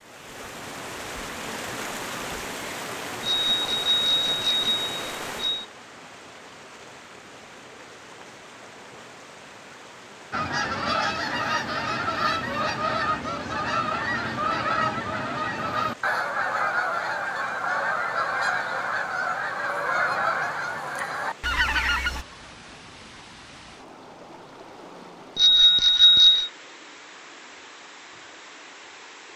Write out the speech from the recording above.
(no speech)